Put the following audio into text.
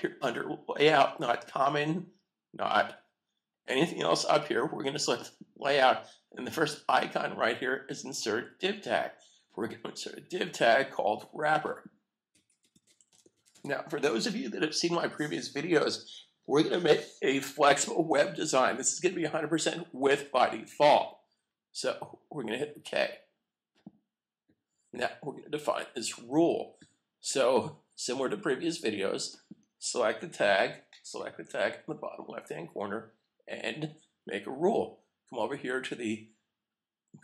under layout, not common, not anything else up here. We're going to select layout, and the first icon right here is insert div tag. We're going to insert a div tag called wrapper. Now, for those of you that have seen my previous videos, we're going to make a flexible web design. This is going to be 100% width by default. So we're going to hit OK. Now we're going to define this rule. So similar to previous videos, select the tag in the bottom left-hand corner, and make a rule. Come over here to the